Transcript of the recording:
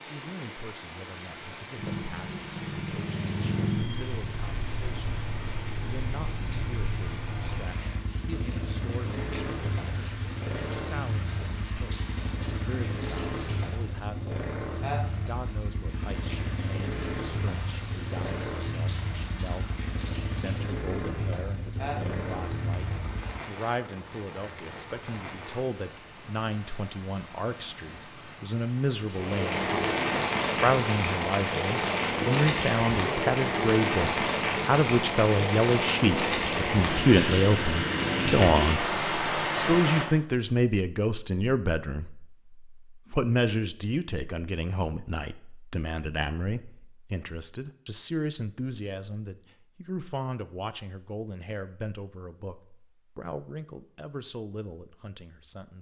Is the only person you've ever met who could get them asses to the coach t-shirt in the middle of a conversation. You're not irritated to distraction. He is in the store doing service. Sal is a flirt. He's very devout. Always have been. God knows what heights she attained with the strength she drew down on herself when she knelt and bent her golden hair under the stained glass light. Arrived in Philadelphia expecting to be told that 921 Ark Street was in a miserable lane. Browsing her library, Henry found a tattered gray book, out of which fell a yellow sheet that he impudently opened. Go on. Suppose you think there's maybe a ghost in your bedroom. What measures do you take on getting home at night? Demanded Amory, interested. With serious enthusiasm that he grew fond of watching her golden hair bent over a book, brow wrinkled ever so little at hunting her sentence.